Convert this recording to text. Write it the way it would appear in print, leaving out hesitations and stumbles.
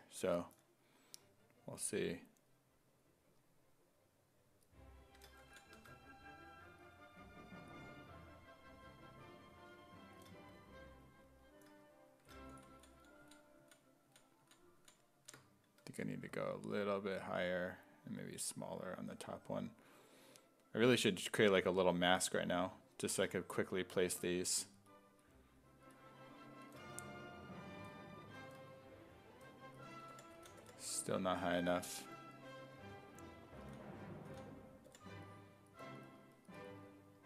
So we'll see. I think I need to go a little bit higher and maybe smaller on the top one. I really should create like a little mask right now, just so I could quickly place these. Still not high enough.